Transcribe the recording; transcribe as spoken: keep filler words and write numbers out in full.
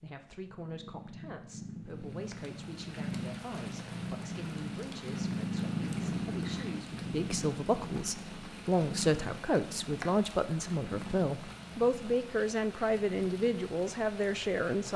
They have three-cornered cocked hats, purple waistcoats reaching down to their thighs, buckskin knee breeches, red sweatpants, heavy shoes with big silver buckles, long shirt-out coats with large buttons and mother of pearl. Both bakers and private individuals have their share in